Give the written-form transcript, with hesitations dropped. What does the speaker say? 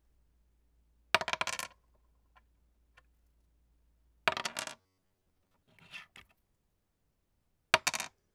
(no speech)